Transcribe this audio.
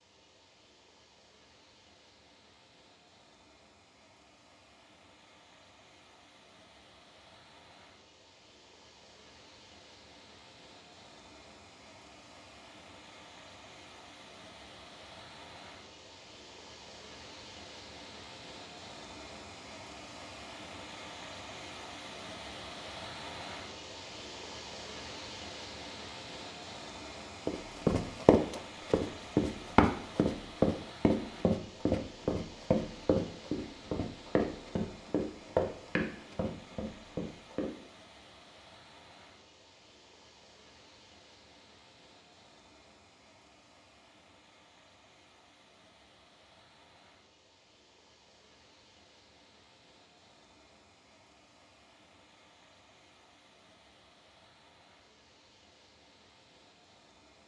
(no speech)